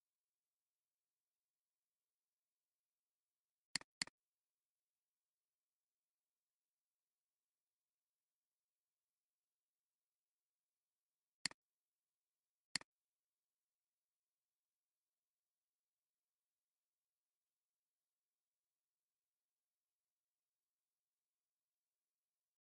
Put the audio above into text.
(no speech)